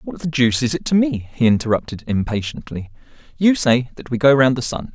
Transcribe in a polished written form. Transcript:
"What the deuce is it to me?" he interrupted impatiently. "You say that we go round the sun.